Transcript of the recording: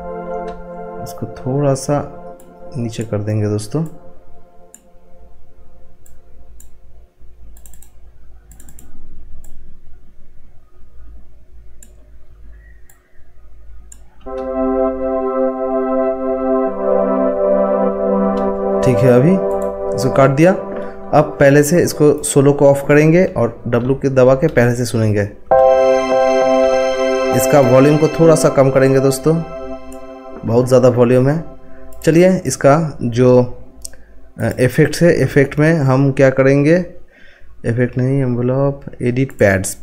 इसको थोड़ा सा नीचे कर देंगे दोस्तों। ठीक है, अभी इसको काट दिया। अब पहले से इसको सोलो को ऑफ करेंगे और W की दबा के पहले से सुनेंगे। इसका वॉल्यूम को थोड़ा सा कम करेंगे दोस्तों, बहुत ज़्यादा वॉल्यूम है। चलिए इसका जो इफ़ेक्ट है, इफ़ेक्ट में हम क्या करेंगे, इफ़ेक्ट नहीं एनवेलप, एडिट पैड्स